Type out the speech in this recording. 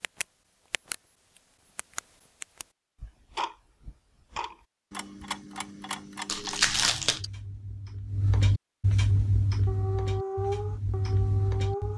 (no speech)